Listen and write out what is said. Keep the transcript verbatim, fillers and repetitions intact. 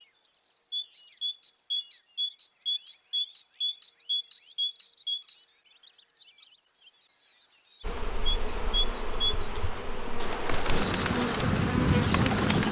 (no speech)